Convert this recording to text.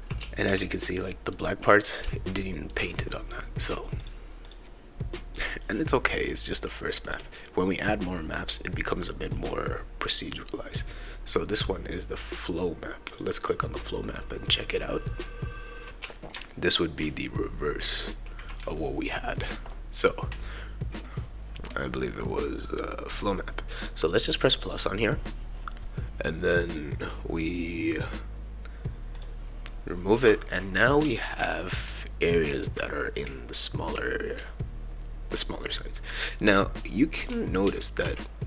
And as you can see, like the black parts, it didn't even paint it on that. So, and it's okay, it's just the first map. When we add more maps, it becomes a bit more proceduralized. So this one is the flow map. Let's click on the flow map and check it out. This would be the reverse of what we had. So I believe it was flow map. So let's just press plus on here, and then we remove it, and now we have areas that are in the smaller sites. Now you can notice that